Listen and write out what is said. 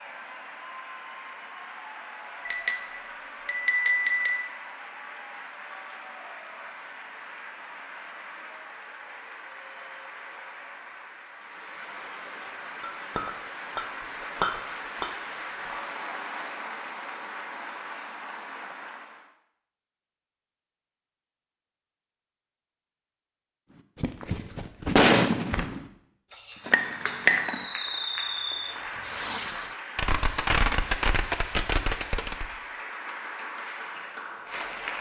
(no speech)